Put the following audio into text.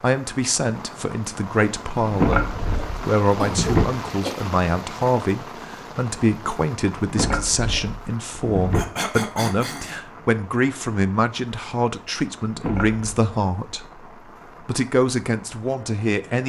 I am to be sent for into the great parlour, where are my 2 uncles and my Aunt Harvey, and to be acquainted with this concession in form and honour, when grief from imagined hard treatment wrings the heart. But it goes against one to hear any